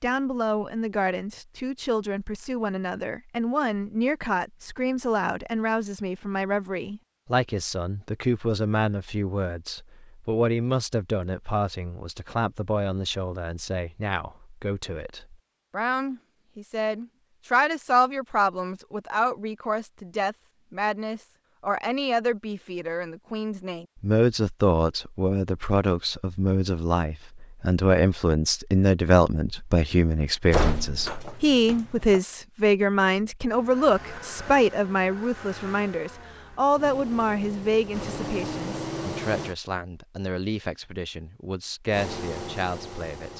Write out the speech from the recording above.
Down below in the gardens 2 children pursue one another, and one, near caught, screams aloud and rouses me from my reverie. Like his son, the cooper was a man of few words, but what he must have done at parting was to clap the boy on the shoulder and say, "Now, go to it." "Brown," he said, "try to solve your problems without recourse to death, madness, or any other beefeater in the Queen's name." Modes of thought were the products of modes of life, and were influenced in their development by human experiences. He, with his vaguer mind, can overlook, spite of my ruthless reminders, all that would mar his vague anticipations. A treacherous land, and the relief expedition would scarcely have child's play of it.